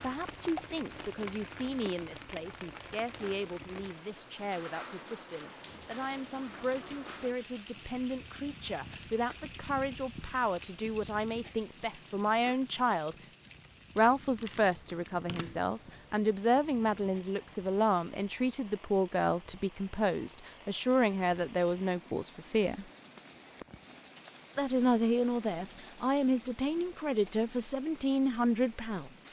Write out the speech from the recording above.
Perhaps you think because you see me in this place and scarcely able to leave this chair without assistance, that I am some broken-spirited, dependent creature without the courage or power to do what I may think best for my own child. Ralph was the first to recover himself, and observing Madeline's looks of alarm, entreated the poor girl to be composed, assuring her that there was no cause for fear. "That is neither here nor there. I am his detaining creditor for £1,700.